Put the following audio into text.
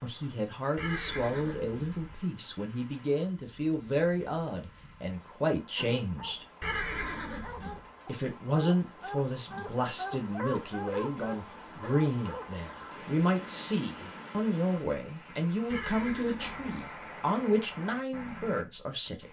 for he had hardly swallowed a little piece when he began to feel very odd and quite changed. If it wasn't for this blasted Milky Way gone green up there, we might see on your way, and you will come to a tree on which 9 birds are sitting.